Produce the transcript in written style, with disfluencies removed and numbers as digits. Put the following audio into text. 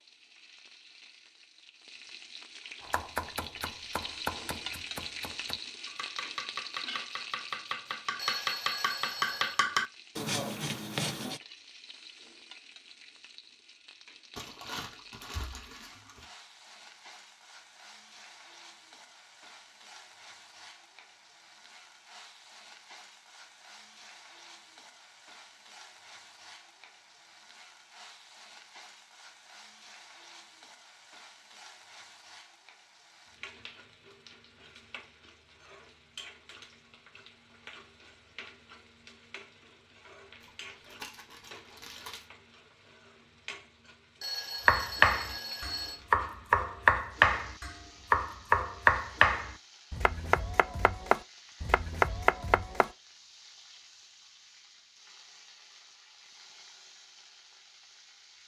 (no speech)